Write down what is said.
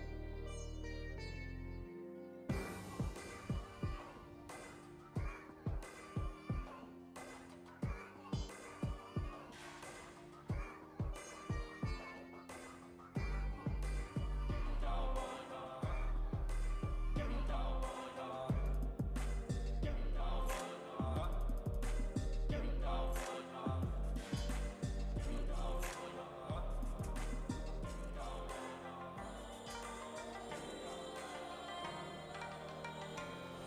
(no speech)